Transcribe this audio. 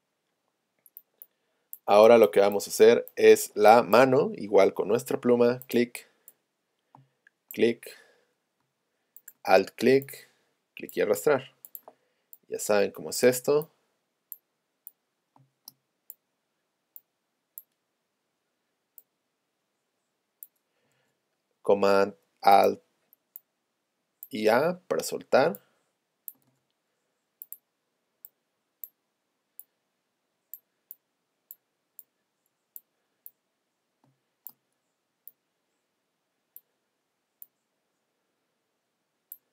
Ahora lo que vamos a hacer es la mano, igual con nuestra pluma, clic, clic, alt clic, clic y arrastrar. Ya saben cómo es esto. Command alt y A para soltar.